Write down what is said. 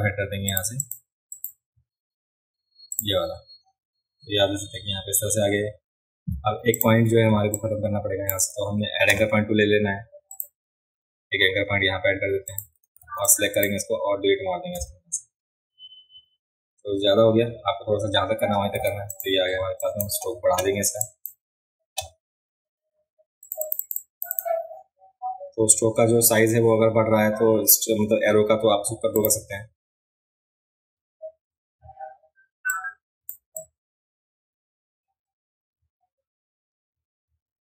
Add कर देंगे यहाँ से ये वाला। तो आप देख सकते हैं यहाँ पे इस तरह से आगे। अब एक पॉइंट जो है हमारे को खत्म करना पड़ेगा यहाँ से, तो हमने ऐड एंकर पॉइंट टू ले लेना है। एक एंकर पॉइंट यहाँ पे ऐड कर देते हैं और सिलेक्ट करेंगे इसको और डिलीट मार देंगे इसको। तो ज़्यादा हो गया, आपको थोड़ा सा जहाँ तक करना वहीं तक करना है। तो ये आ गया हमारे पास में, स्ट्रोक बढ़ा देंगे इसका। तो स्ट्रोक का जो साइज है वो अगर बढ़ रहा है तो मतलब एरो का, तो आप सुपर कर सकते हैं।